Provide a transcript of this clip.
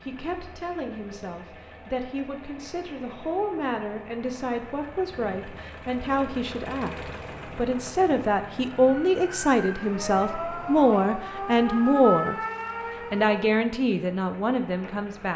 He kept telling himself that he would consider the whole matter and decide what was right and how he should act, but instead of that he only excited himself more and more. "And I guarantee that not one of them comes back!"